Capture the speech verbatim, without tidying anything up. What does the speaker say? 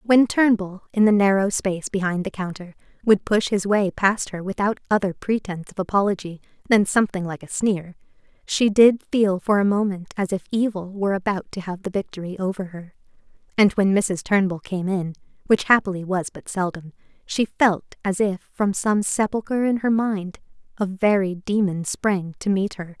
when Turnbull, in the narrow space behind the counter, would push his way past her without other pretense of apology than something like a sneer, she did feel for a moment as if evil were about to have the victory over her. And when Missus Turnbull came in, which happily was but seldom, she felt as if from some sepulchre in her mind a very demon sprang to meet her.